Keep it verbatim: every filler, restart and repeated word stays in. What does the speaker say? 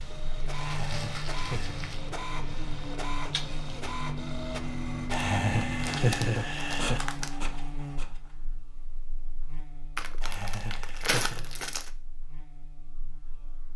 (no speech)